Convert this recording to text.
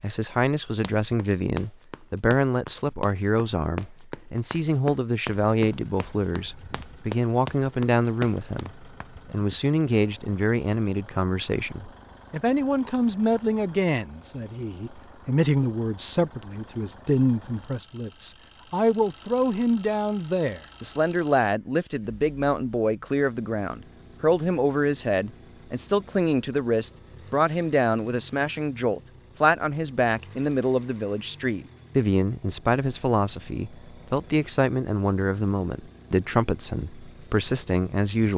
As his Highness was addressing Vivien, the Baron let slip our hero's arm, and seizing hold of the Chevalier de Boeffleurs, began walking up and down the room with him, and was soon engaged in very animated conversation. "If anyone comes meddling again," said he, emitting the words separately through his thin, compressed lips, "I will throw him down there." The slender lad lifted the big mountain boy clear of the ground, hurled him over his head, and still clinging to the wrist, brought him down with a smashing jolt, flat on his back in the middle of the village street. Vivien, in spite of his philosophy, felt the excitement and wonder of the moment, did Trumpetson, persisting, as usual,